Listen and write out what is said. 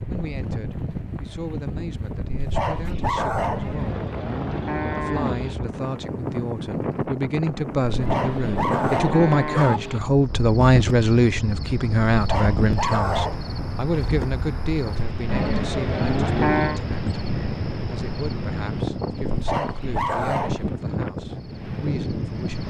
When we entered, we saw with amazement that he had spread out his silk as well. The flies, lethargic with the autumn, were beginning to buzz into the room. It took all my courage to hold to the wise resolution of keeping her out of our grim task. I would have given a good deal to have been able to see the notice board intact, as it would, perhaps, have given some clue to the ownership of the house, reason for wishing